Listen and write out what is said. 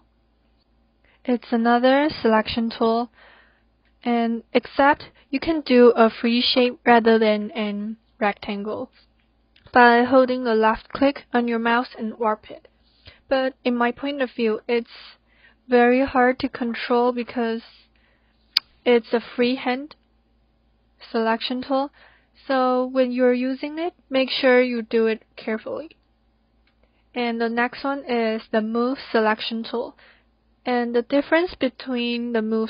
It's another selection tool, and except you can do a free shape rather than a rectangle by holding the left click on your mouse and warp it. But in my point of view, it's very hard to control because it's a freehand selection tool. So when you're using it, make sure you do it carefully. And the next one is the Move selection tool. And the difference between the Move